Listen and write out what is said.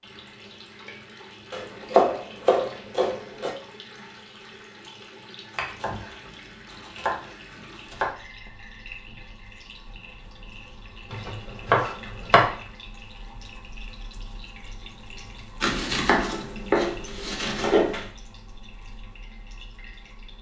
(no speech)